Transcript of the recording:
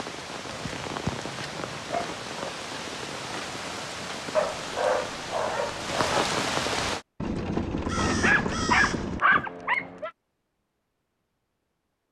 (no speech)